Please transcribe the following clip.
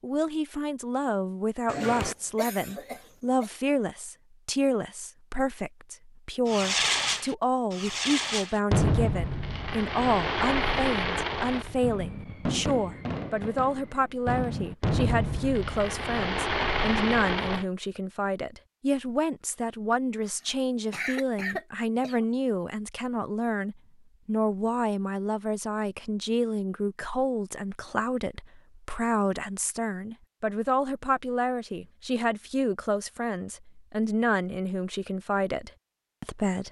Will he find love without lust's leaven? Love fearless, tearless, perfect, pure, to all with equal bounty given, and all unfeigned, unfailing, sure. But with all her popularity, she had few close friends, and none in whom she confided. Yet whence that wondrous change of feeling I never knew and cannot learn, nor why my lover's eye congealing grew cold and clouded, proud and stern. But with all her popularity, she had few close friends, and none in whom she confided. Bed.